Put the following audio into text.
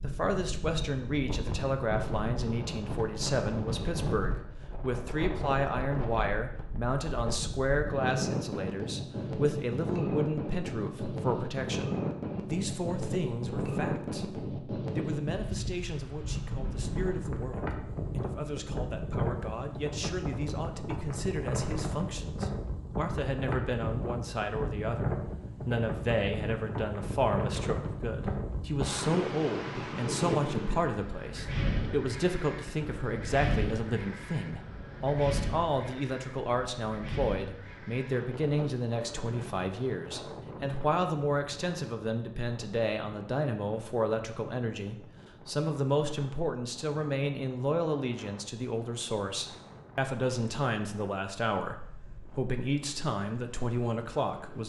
The farthest western reach of the telegraph lines in 1847 was Pittsburgh, with 3-ply iron wire mounted on square glass insulators with a little wooden pent roof for protection. These 4 things were facts. They were the manifestations of what she called the spirit of the world, and if others called that power God, yet surely these ought to be considered as his functions. Martha had never been on one side or the other. None of they had ever done the farm a stroke of good. She was so old and so much a part of the place, it was difficult to think of her exactly as a living thing. Almost all the electrical arts now employed made their beginnings in the next 25 years, and while the more extensive of them depend today on the dynamo for electrical energy, some of the most important still remain in loyal allegiance to the older source. 6 times in the last hour, hoping each time that 21 o'clock was